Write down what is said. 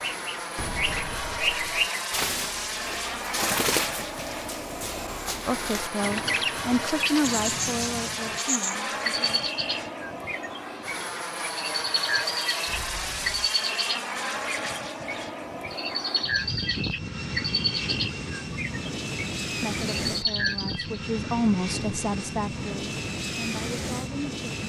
Or Crisco, and cook in a rice boiler for 2 minutes. Method of preparing rice, which is almost as satisfactory, and by dissolving the chicken